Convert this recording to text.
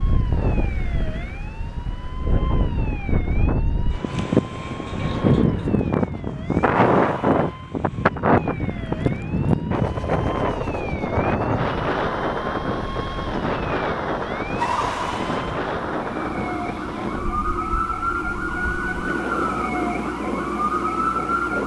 (no speech)